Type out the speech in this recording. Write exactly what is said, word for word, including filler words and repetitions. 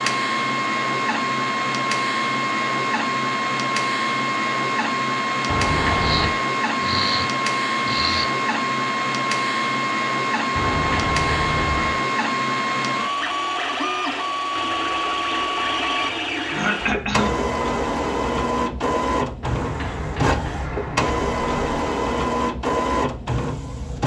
(no speech)